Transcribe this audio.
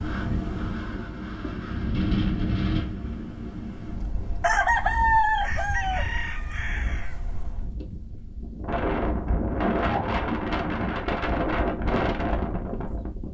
(no speech)